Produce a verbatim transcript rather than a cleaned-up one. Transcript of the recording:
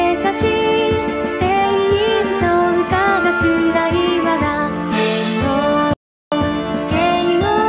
(no speech)